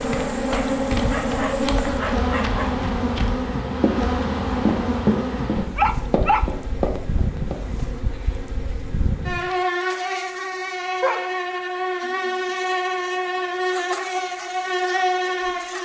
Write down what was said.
(no speech)